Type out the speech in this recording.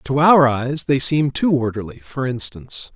To our eyes, they seem too orderly, for instance.